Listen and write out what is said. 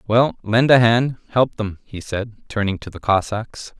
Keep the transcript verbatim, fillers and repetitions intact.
"Well, lend a hand, help them," he said, turning to the Cossacks.